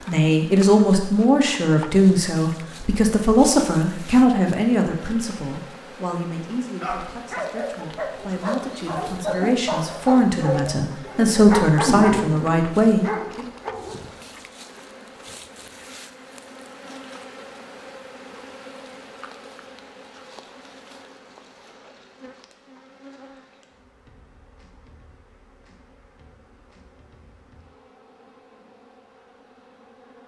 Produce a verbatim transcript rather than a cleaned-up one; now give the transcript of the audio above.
Nay, it is almost more sure of doing so, because the philosopher cannot have any other principle, while he may easily perplex his judgment by a multitude of considerations foreign to the matter, and so turn aside from the right way.